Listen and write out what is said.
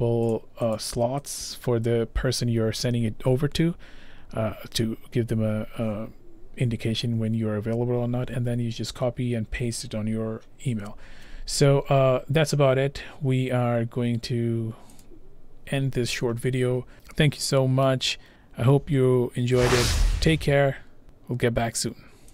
multiple slots for the person you're sending it over to give them a indication when you're available or not, and then you just copy and paste it on your email. So that's about it. We are going to end this short video. Thank you so much. I hope you enjoyed it. Take care. We'll get back soon.